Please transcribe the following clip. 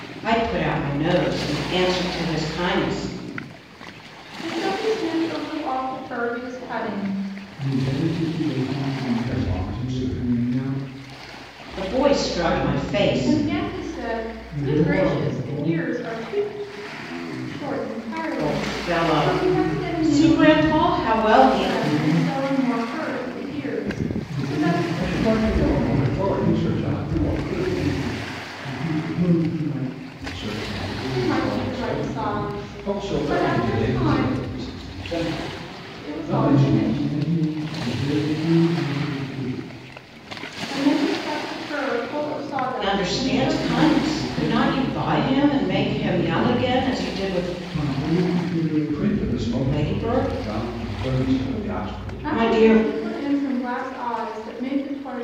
I put out my nose in answer to his kindness. He took his hand a little off the fur he was cutting. The boy stroked my face. And again he said, "Good gracious, the ears are too short entirely." Oh, fellow. See, Grandpa, how well he is. Selling more fur for the ears. He might be the right size. But after a time, it was all finished. And then he stuck the fur full of sawdust. Understand his kindness. Could not you buy him and make him young again as you did with Ladybird? My dear.